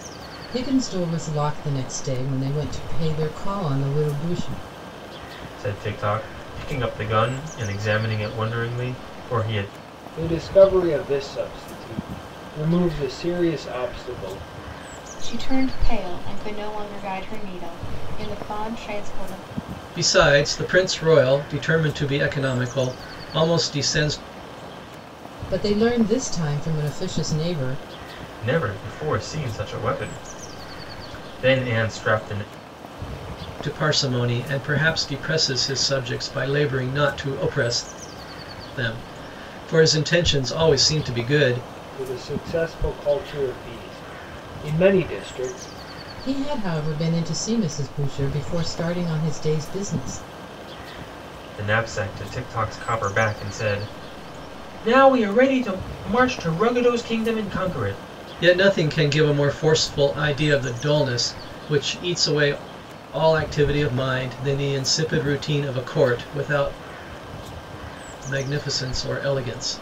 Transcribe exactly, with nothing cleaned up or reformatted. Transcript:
Higgins' door was locked the next day when they went to pay their call on the little Bushy, said Tick-Tock, picking up the gun and examining it wonderingly, for he had... The discovery of this substitute removed a serious obstacle. She turned pale and could no longer guide her needle in the fond transport of... Besides, the Prince Royal, determined to be economical, almost descends... But they learned this time from an officious neighbor. Never before seen such a weapon. Then Anne strapped an... to parsimony, and perhaps depresses his subjects by laboring not to oppress them, for his intentions always seem to be good. With a successful culture of bees in many districts. He had, however, been in to see Missus Boucher before starting on his day's business. The knapsack to Tick-Tock's copper back and said, "Now we are ready to march to Ruggedo's kingdom and conquer it." Yet nothing can give a more forceful idea of the dullness which eats away all activity of mind than the insipid routine of a court without magnificence or elegance.